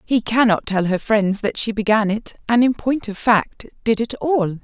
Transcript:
He cannot tell her friends that she began it, and in point of fact did it all.